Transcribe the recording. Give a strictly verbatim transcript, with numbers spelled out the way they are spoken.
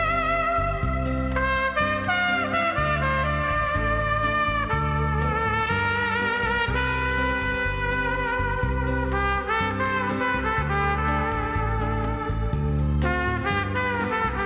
(no speech)